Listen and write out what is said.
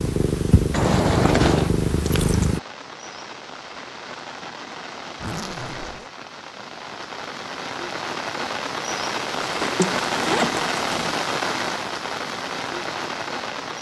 (no speech)